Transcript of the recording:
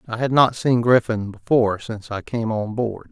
I had not seen Griffin before since I came on board.